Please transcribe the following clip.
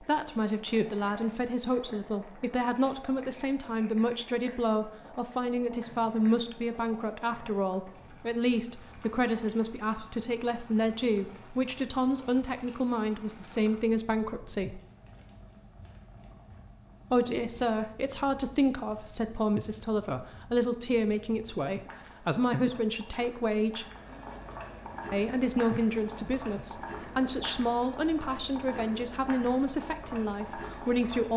That might have cheered the lad and fed his hopes a little, if there had not come at the same time the much-dreaded blow of finding that his father must be a bankrupt after all. At least, the creditors must be asked to take less than their due, which to Tom's untechnical mind was the same thing as bankruptcy. "Oh dear, sir, it's hard to think of," said poor Mrs. Tulliver, a little tear making its way, "as my husband should take wage, and is no hindrance to business. And such small, unimpassioned revenges have an enormous effect in life, running through